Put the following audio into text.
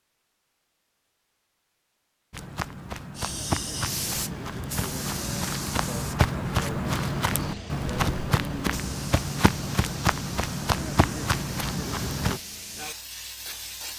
(no speech)